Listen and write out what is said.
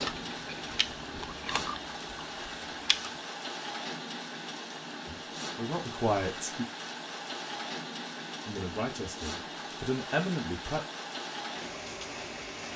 We're not quiet. I'm going to write us here, but an eminently